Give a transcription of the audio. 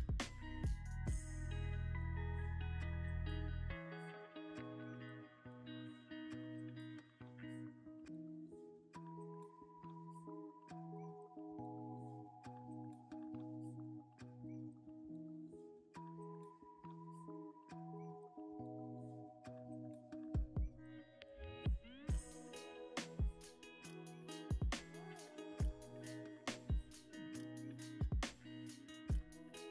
(no speech)